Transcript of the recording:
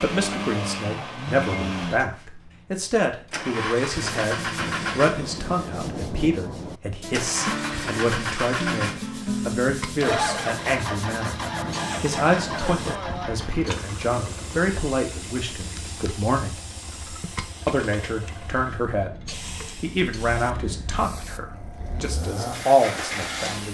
But Mr. Greensnake never went back. Instead, he would raise his head, run his tongue out at Peter, and hiss, and when he tried to make a very fierce and angry manner. His eyes twinkled as Peter and Johnny very politely wished him good morning. Mother Nature turned her head. He even ran out his tongue at her, just as all the Snake family